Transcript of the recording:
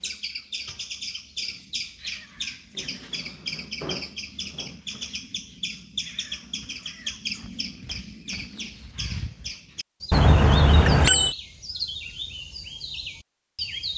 (no speech)